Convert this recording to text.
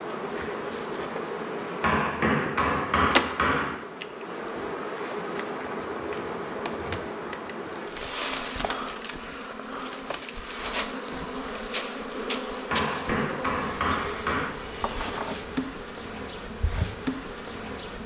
(no speech)